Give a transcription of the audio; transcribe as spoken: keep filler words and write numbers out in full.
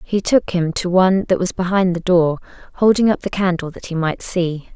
He took him to one that was behind the door, holding up the candle that he might see.